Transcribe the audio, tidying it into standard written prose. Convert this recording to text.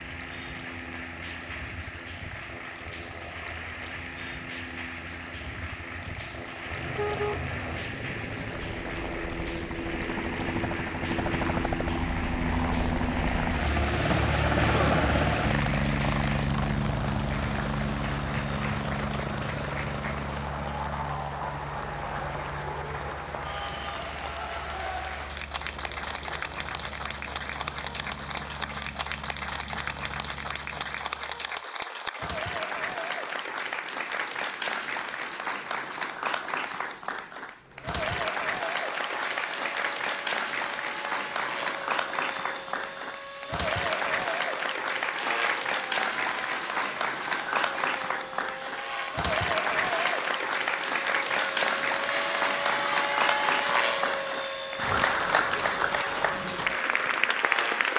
(no speech)